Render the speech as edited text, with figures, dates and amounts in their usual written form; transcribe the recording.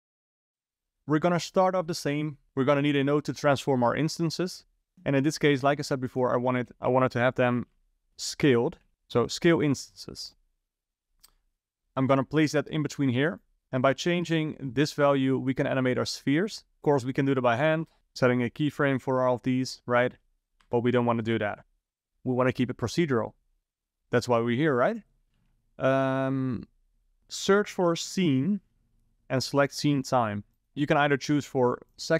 We're going to start off the same. We're going to need a node to transform our instances. And in this case, like I said before, I wanted to have them scaled. So scale instances. I'm going to place that in between here. And by changing this value, we can animate our spheres. Of course, we can do that by hand, setting a keyframe for all of these, right? But we don't want to do that. We want to keep it procedural. That's why we're here, right? Search for scene and select scene time. You can either choose for